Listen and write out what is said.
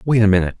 Wait a minute.